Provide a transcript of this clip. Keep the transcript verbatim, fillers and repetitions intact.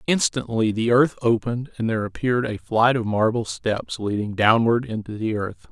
Instantly the earth opened, and there appeared a flight of marble steps leading downward into the earth.